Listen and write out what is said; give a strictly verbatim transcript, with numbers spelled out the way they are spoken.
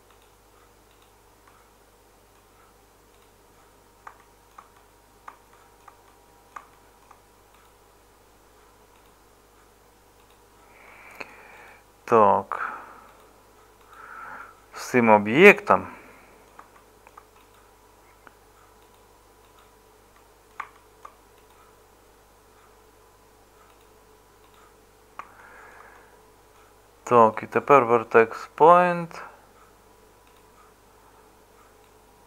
Так, з цим об'єктом так, і тепер vertex point